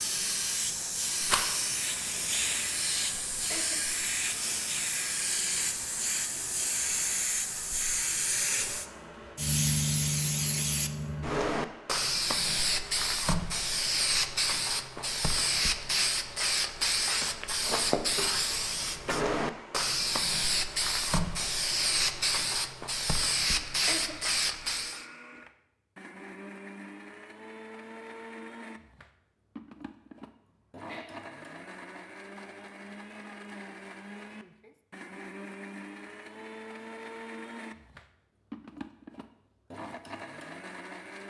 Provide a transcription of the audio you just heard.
(no speech)